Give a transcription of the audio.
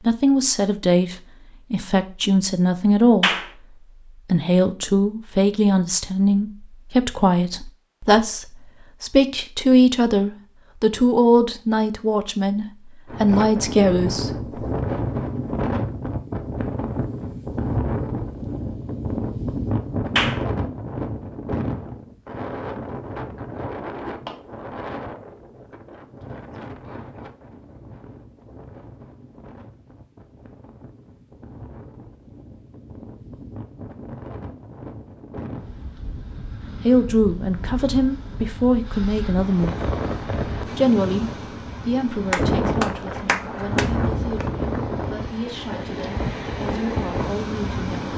Nothing was said of Dave. In fact, June said nothing at all, and Hale, too, vaguely understanding, kept quiet. Thus spake to each other the two old night watchmen and light Scarus. Hale drew and covered him before he could make another move. Generally, the Emperor takes lunch with me when we leave the theater, but he is shy today, as you are all new to him.